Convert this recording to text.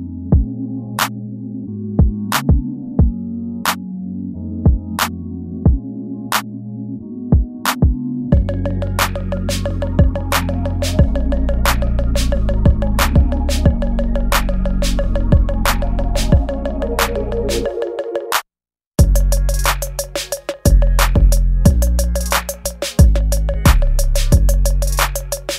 (no speech)